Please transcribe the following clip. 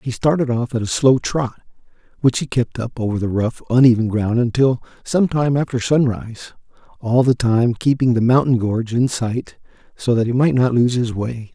He started off at a slow trot, which he kept up over the rough, uneven ground until sometime after sunrise, all the time keeping the mountain gorge in sight so that he might not lose his way.